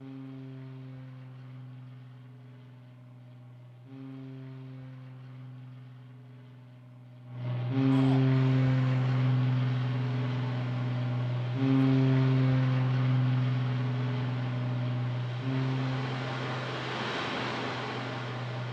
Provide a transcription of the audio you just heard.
(no speech)